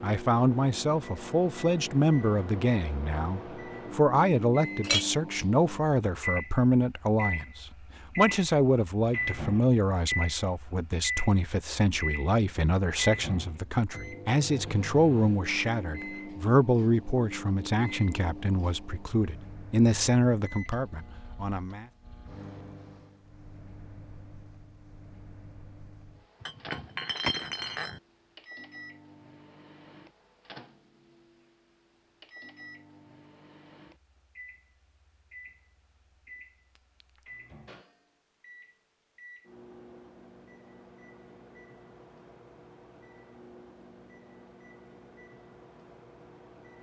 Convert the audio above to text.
I found myself a full-fledged member of the gang now, for I had elected to search no farther for a permanent alliance. Much as I would have liked to familiarize myself with this 25th century life in other sections of the country, as its control room was shattered, verbal reports from its action captain was precluded. In the center of the compartment, on a mat.